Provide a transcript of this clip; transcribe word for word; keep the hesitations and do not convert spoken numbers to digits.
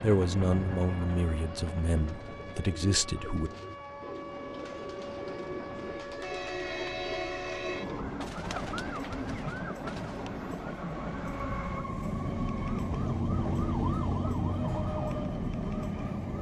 There was none among the myriads of men that existed who would...